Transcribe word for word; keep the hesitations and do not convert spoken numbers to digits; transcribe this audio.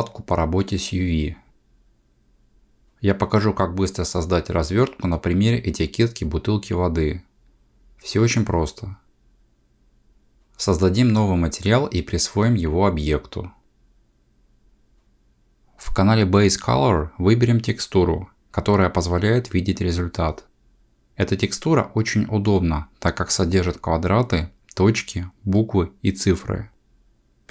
по работе с ю ви. Я покажу, как быстро создать развертку на примере этикетки бутылки воды. Все очень просто. Создадим новый материал и присвоим его объекту. В канале Base Color выберем текстуру, которая позволяет видеть результат. Эта текстура очень удобна, так как содержит квадраты, точки, буквы и цифры.